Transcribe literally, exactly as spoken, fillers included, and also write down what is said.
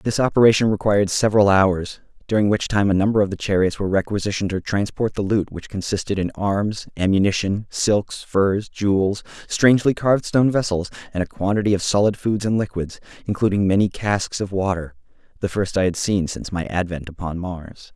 This operation required several hours, during which time a number of the chariots were requisitioned to transport the loot, which consisted in arms, ammunition, silks, furs, jewels, strangely carved stone vessels, and a quantity of solid foods and liquids, including many casks of water, the first I had seen since my advent upon Mars.